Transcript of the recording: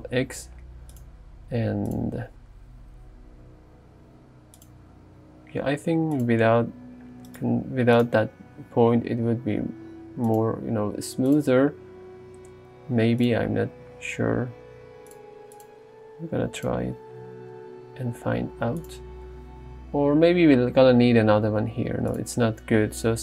x and yeah, I think without that point it would be more, you know, smoother. Maybe, I'm not sure. I'm gonna try it and find out. Or maybe we're gonna need another one here. No, it's not good. So